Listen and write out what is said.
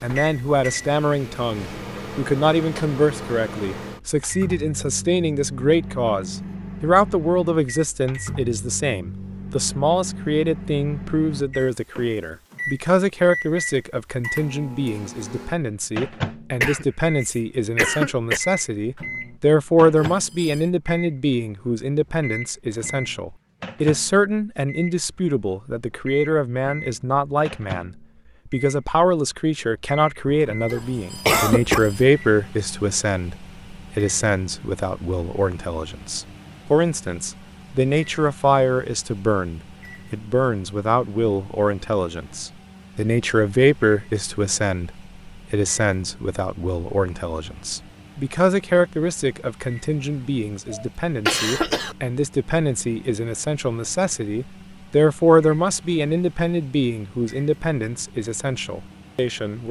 A man who had a stammering tongue, who could not even converse correctly, succeeded in sustaining this great cause. Throughout the world of existence, it is the same. The smallest created thing proves that there is a creator. Because a characteristic of contingent beings is dependency, and this dependency is an essential necessity, therefore there must be an independent being whose independence is essential. It is certain and indisputable that the creator of man is not like man, because a powerless creature cannot create another being. The nature of vapor is to ascend. It ascends without will or intelligence. For instance, the nature of fire is to burn. It burns without will or intelligence. The nature of vapor is to ascend. It ascends without will or intelligence. Because a characteristic of contingent beings is dependency, and this dependency is an essential necessity, therefore there must be an independent being whose independence is essential.